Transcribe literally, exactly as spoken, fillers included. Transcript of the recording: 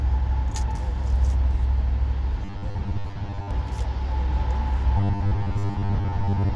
(no speech)